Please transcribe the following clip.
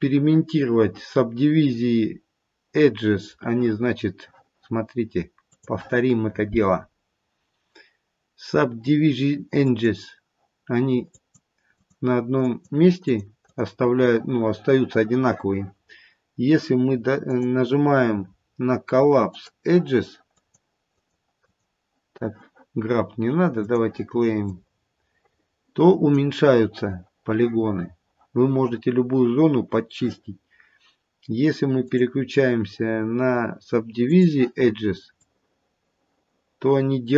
экспериментировать с сабдивизией Edges. Они, значит, смотрите, повторим это дело. Subdivision Edges. Они на одном месте остаются одинаковые. Если мы нажимаем на Collapse Edges, так, граб не надо, давайте клеим, то уменьшаются полигоны. Вы можете любую зону подчистить. Если мы переключаемся на Subdivision Edges, то они делают